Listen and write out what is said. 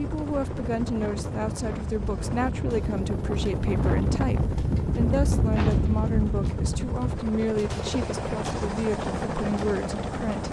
People who have begun to notice the outside of their books naturally come to appreciate paper and type, and thus learn that the modern book is too often merely the cheapest possible vehicle for putting words into print.